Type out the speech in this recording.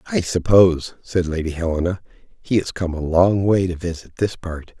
"I suppose," said Lady Helena, "he has come a long way to visit this part."